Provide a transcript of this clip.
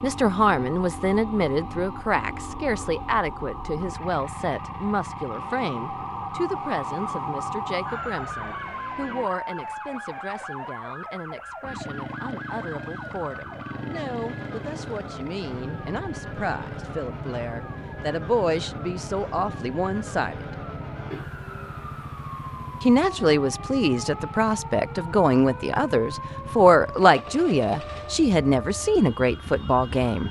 Mr. Harmon was then admitted through a crack scarcely adequate to his well-set, muscular frame to the presence of Mr. Jacob Remsen, who wore an expensive dressing gown and an expression of unutterable boredom. No, but that's what you mean, and I'm surprised, Philip Blair, that a boy should be so awfully one-sided. He naturally was pleased at the prospect of going with the others, for, like Julia, she had never seen a great football game.